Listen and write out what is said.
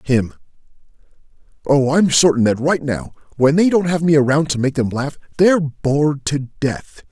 Him. Oh, I'm certain that right now, when they don't have me around to make them laugh, they're bored to death.